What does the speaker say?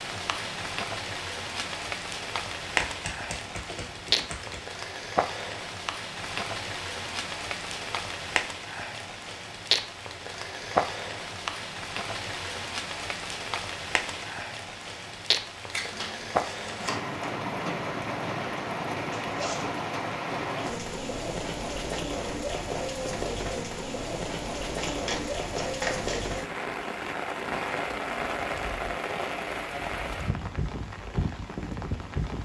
(no speech)